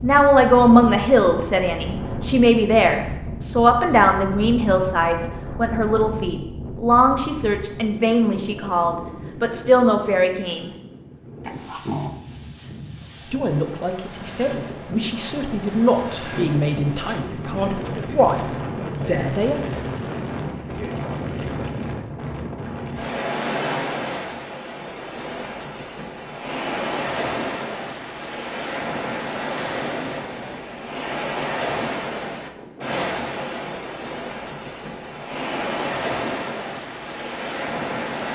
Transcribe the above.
"Now will I go among the hills," said Annie. She may be there. So up and down the green hillsides went her little feet. Long she searched, and vainly she called, but still no Fairy came. "Do I look like it?" he said, which he certainly did not, being made entirely of cardboard. "Why, there they are."